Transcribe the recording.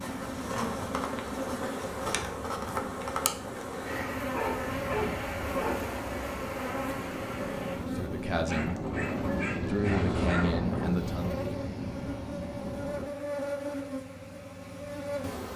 Through the chasm, through the canyon and the tunnel.